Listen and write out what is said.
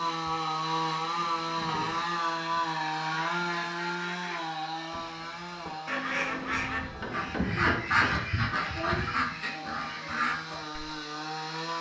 (no speech)